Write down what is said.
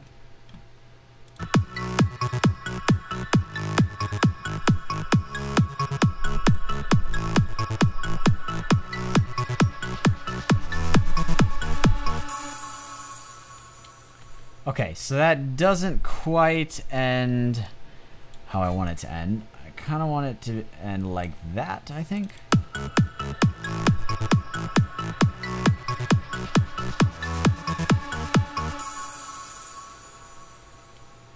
Okay, so that doesn't quite end how I want it to end. I kind of want it to end like that, I think.